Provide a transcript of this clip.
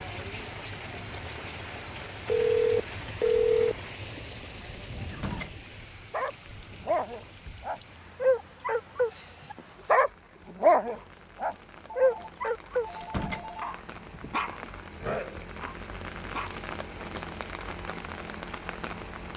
(no speech)